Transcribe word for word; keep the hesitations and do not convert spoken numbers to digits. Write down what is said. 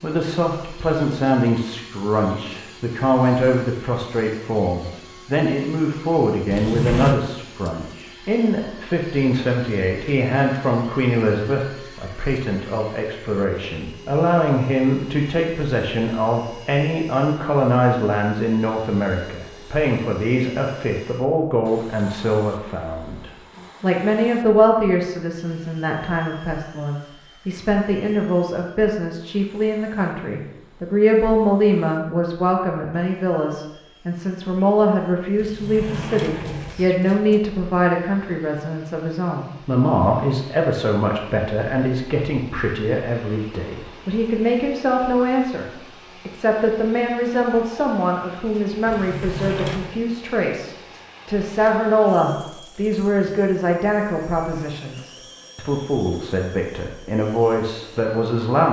With a soft, pleasant-sounding scrunch, the car went over the prostrate form. Then it moved forward again with another scrunch. In fifteen seventy-eight, he had from Queen Elizabeth a patent of exploration, allowing him to take possession of any uncolonized lands in North America, paying for these a fifth of all gold and silver found. Like many of the wealthier citizens in that time of pestilence, he spent the intervals of business chiefly in the country. Agreeable Malema was welcome at many villas, and since Romola had refused to leave the city, he had no need to provide a country residence of his own. Mamma is ever so much better and is getting prettier every day. But he could make himself no answer, except that the man resembled someone of whom his memory preserved a confused trace. "'Tis Savonarola." These were as good as identical propositions. "Little fool," said Victor, in a voice that was as loud